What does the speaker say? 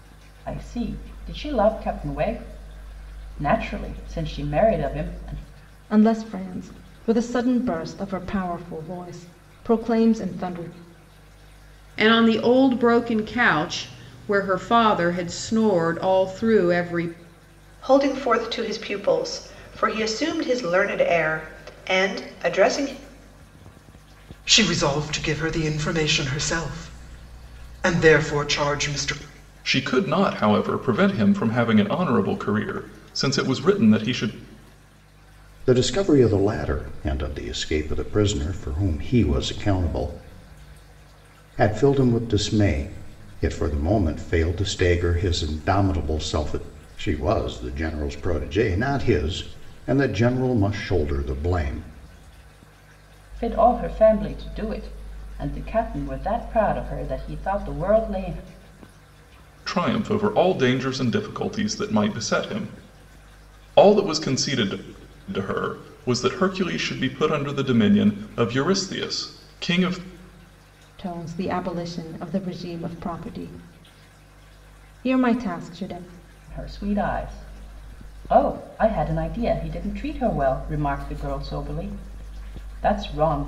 I see. Did she love Captain Wegg? Naturally, since she married of him. Unless Franz, with a sudden burst of her powerful voice, proclaims in thunder. And on the old broken couch, where her father had snored all through every, holding forth to his pupils, for he assumed his learned air, and, addressing, she resolved to give her the information herself, and therefore charge Mr. She could not, however, prevent him from having an honorable career, since it was written that he should. The discovery of the latter, and of the escape of the prisoner for whom he was accountable, had filled him with dismay, yet for the moment failed to stagger his indomitable self. She was the general's protégé, not his, and the general must shoulder the blame. Fit all her family to do it, and the captain was that proud of her that he thought the world lay in her. Triumph over all dangers and difficulties that might beset him. All that was conceded to her was that Hercules should be put under the dominion of Eurystheus, king of tones the abolition of the regime of property. Here my task should end. Her sweet eyes. Oh, I had an idea he didn't treat her well, remarked the girl soberly. That's wrong.